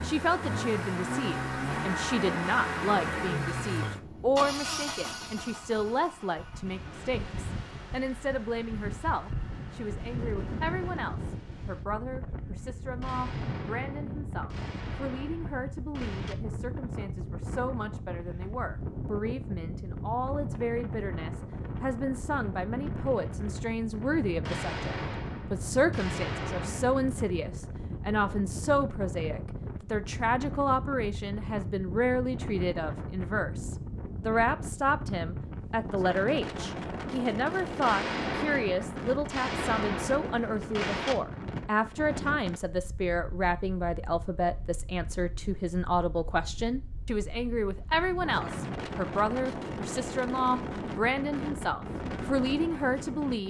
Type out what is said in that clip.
She felt that she had been deceived, and she did not like being deceived or mistaken, and she still less liked to make mistakes. And instead of blaming herself, she was angry with everyone else, her brother, her sister-in-law, Brandon himself, for leading her to believe that his circumstances were so much better than they were. Bereavement, in all its varied bitterness, has been sung by many poets in strains worthy of the subject. But circumstances are so insidious, and often so prosaic, that their tragical operation has been rarely treated of in verse. The rap stopped him at the letter H. He had never thought curious little taps sounded so unearthly before. After a time, said the spirit, rapping by the alphabet this answer to his inaudible question, she was angry with everyone else, her brother, her sister-in-law, Brandon himself, for leading her to believe